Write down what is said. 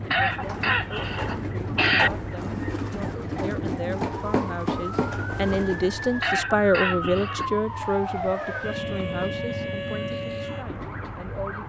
There's definitely concrete above them, dotted here and there with farmhouses, and in the distance the spire of a village church rose above the clustering houses and pointed to the sky. And all